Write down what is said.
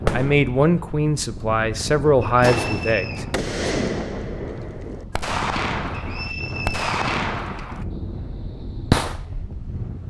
I made one queen supply several hives with eggs.